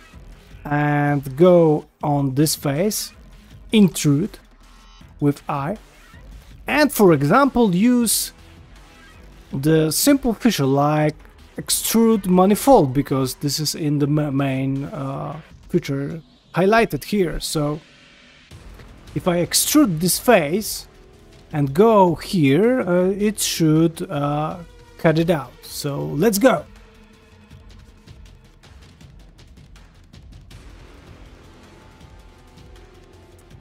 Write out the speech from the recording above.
and go on this face, intrude with I, and for example use the simple feature like extrude manifold, because this is in the main feature highlighted here. So if I extrude this face and go here, it should cut it out. So let's go.